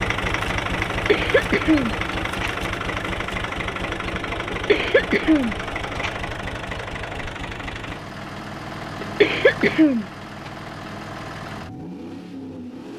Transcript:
(no speech)